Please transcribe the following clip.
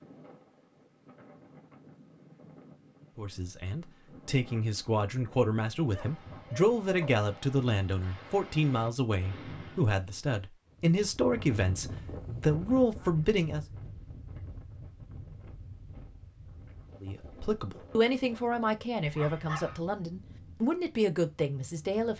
Horses and, taking his squadron quartermaster with him, drove at a gallop to the landowner 14 miles away, who had the stud. In historic events, the rule forbidding us applicable. Do anything for him I can if he ever comes up to London. Wouldn't it be a good thing, Mrs. Dale, if